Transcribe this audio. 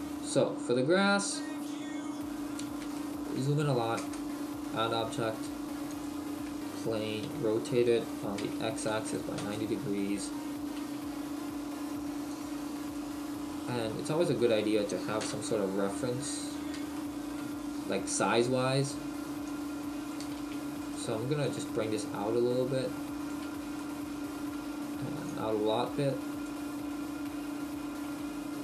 So, for the grass, zoom in a lot, add object, plane, rotate it on the x-axis by 90 degrees. And it's always a good idea to have some sort of reference, like size-wise. So I'm gonna just bring this out a little bit, and out a lot bit.